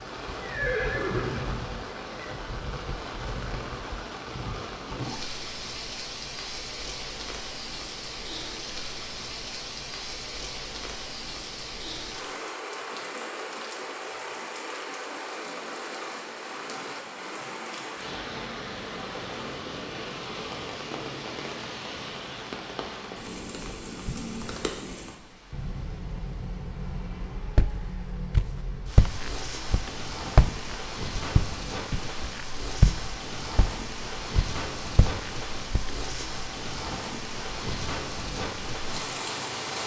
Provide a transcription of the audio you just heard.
(no speech)